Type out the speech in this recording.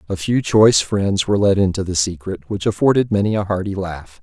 A few choice friends were let into the secret, which afforded many a hearty laugh.